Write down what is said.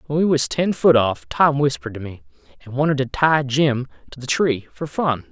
When we was 10 foot off, Tom whispered to me and wanted to tie Jim to the tree for fun.